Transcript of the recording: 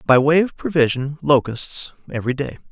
by way of provision, locusts every day.